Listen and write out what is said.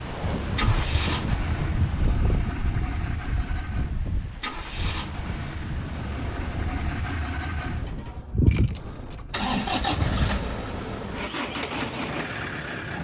(no speech)